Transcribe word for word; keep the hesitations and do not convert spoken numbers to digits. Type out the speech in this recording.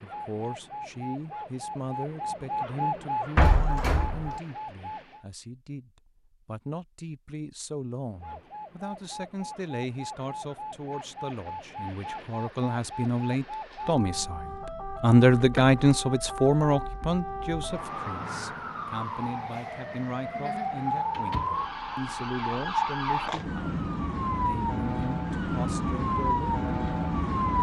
Of course, she, his mother, expected him to grieve kindly and deeply, as he did, but not deeply so long. Without a second's delay, he starts off towards the lodge in which Coracle has been of late domiciled, under the guidance of its former occupant, Joseph Chris, accompanied by Captain Rycroft and Jack Winkle, easily launched and lifted out, enabling him to prostrate over